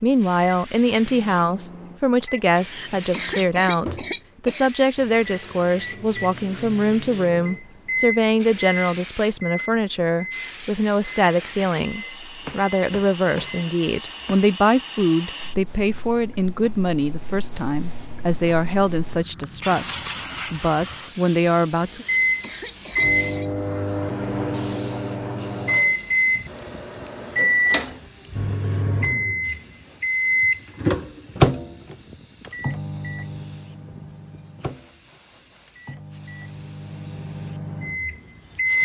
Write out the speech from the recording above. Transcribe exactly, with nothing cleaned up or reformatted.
Meanwhile, in the empty house, from which the guests had just cleared out, the subject of their discourse was walking from room to room, surveying the general displacement of furniture with no ecstatic feeling. Rather, the reverse, indeed. When they buy food, they pay for it in good money the first time, as they are held in such distrust. But when they are about to...